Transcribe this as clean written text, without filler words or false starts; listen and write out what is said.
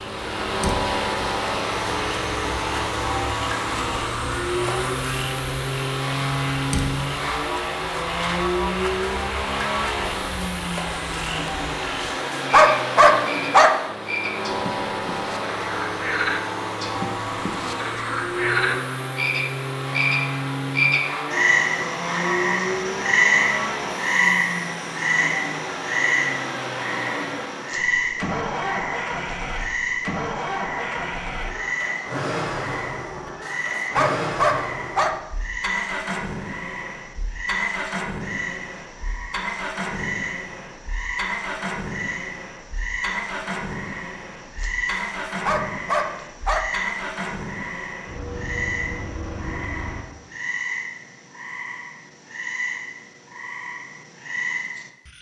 (no speech)